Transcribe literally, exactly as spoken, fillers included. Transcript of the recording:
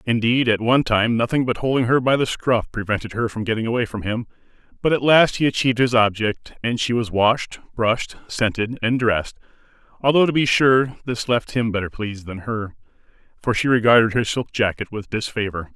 Indeed, at one time, nothing but holding her by the scruff prevented her from getting away from him, but at last he achieved his object, and she was washed, brushed, scented, and dressed, although to be sure this left him better pleased than her, for she regarded her silk jacket with disfavor.